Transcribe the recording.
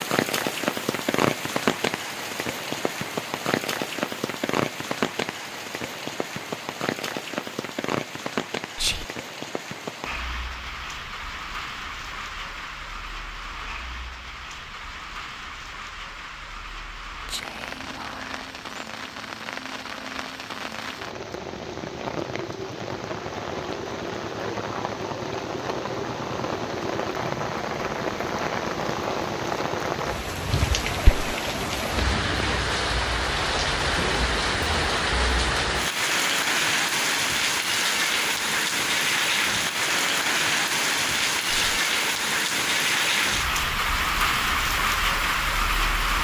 (no speech)